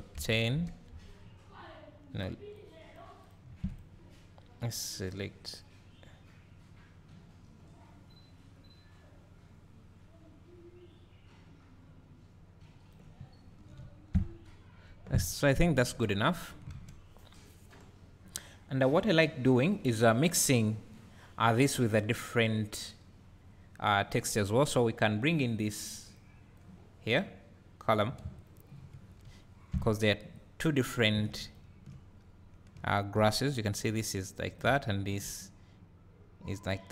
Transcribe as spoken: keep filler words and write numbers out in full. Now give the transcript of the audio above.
chain null. Select so I think that's good enough. And uh, what I like doing is uh, mixing uh, this with a different uh, text as well. So we can bring in this here column, because there are two different uh, grasses. You can see this is like that and this is like